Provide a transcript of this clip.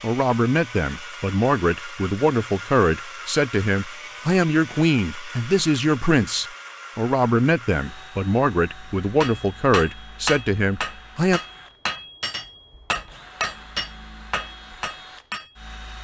A robber met them, but Margaret, with wonderful courage, said to him, "I am your queen, and this is your prince." A robber met them, but Margaret, with wonderful courage, said to him, "I am..."